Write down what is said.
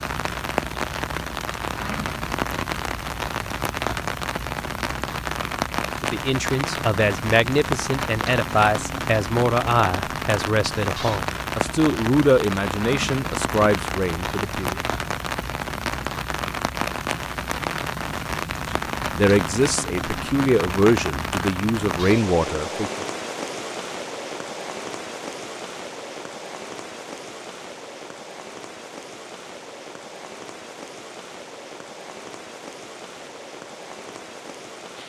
The entrance of as magnificent an edifice as mortal eye has rested upon. A still ruder imagination ascribes reign to the period. There exists a peculiar aversion to the use of rainwater for